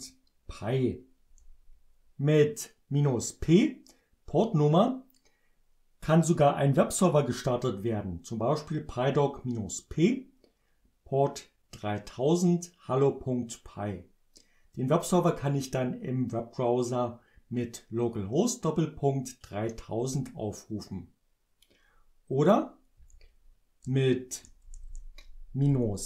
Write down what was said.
Pi mit -p, Portnummer, kann sogar ein Webserver gestartet werden. Zum Beispiel PyDoc-P, Port 3000, hallo.py. Den Webserver kann ich dann im Webbrowser mit localhost 3000 aufrufen. Oder mit